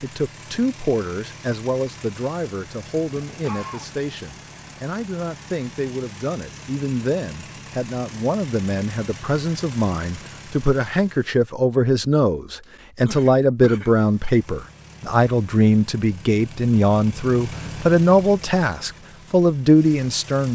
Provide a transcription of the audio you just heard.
It took 2 porters as well as the driver to hold him in at the station, and I do not think they would have done it, even then, had not one of the men had the presence of mind to put a handkerchief over his nose, and to light a bit of brown paper. An idle dream to be gaped and yawned through, but a noble task, full of duty and stern